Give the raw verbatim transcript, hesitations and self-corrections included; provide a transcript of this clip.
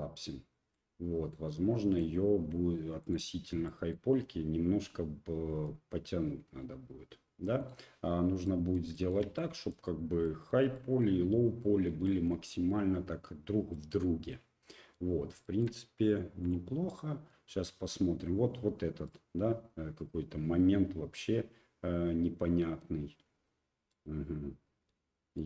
апсе. Вот, возможно, ее будет относительно хайпольки немножко потянуть надо будет. Да? А нужно будет сделать так, чтобы как бы хай-поле и лоу-поле были максимально так друг в друге. Вот, в принципе, неплохо. Сейчас посмотрим. Вот, вот этот, да, какой-то момент вообще э, непонятный. Угу.